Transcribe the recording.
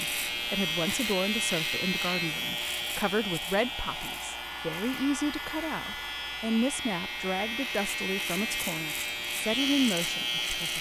It had once adorned the sofa in the garden room, covered with red poppies, very easy to cut out, and Miss Mapp dragged it dustily from its corner, set it in motion, and